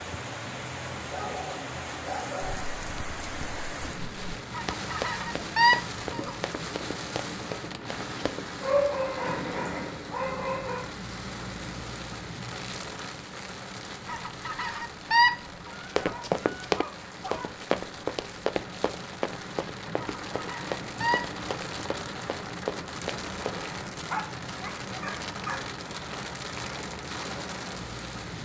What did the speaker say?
(no speech)